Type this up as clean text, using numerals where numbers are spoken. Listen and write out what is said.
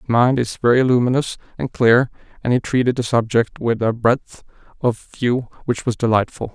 mind is very luminous and clear, and he treated the subject with a breadth of view which was delightful.